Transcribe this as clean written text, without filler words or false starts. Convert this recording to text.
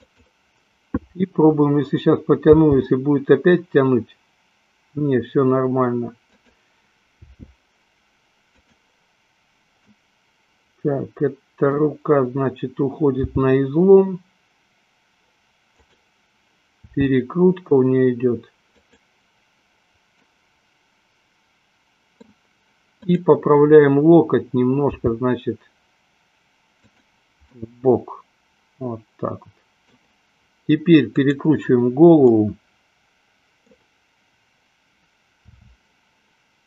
И пробуем, если сейчас потяну, если будет опять тянуть. Не, все нормально. Так, эта рука, значит, уходит на излом. Перекрутка у нее идет. И поправляем локоть немножко, значит, в бок. Вот так вот. Теперь перекручиваем голову.